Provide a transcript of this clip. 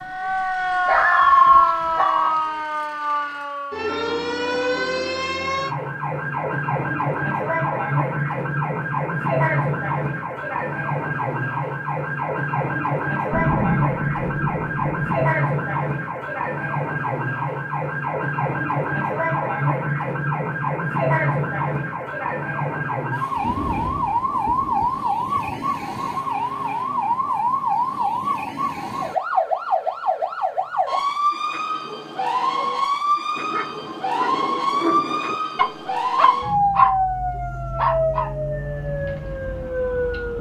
(no speech)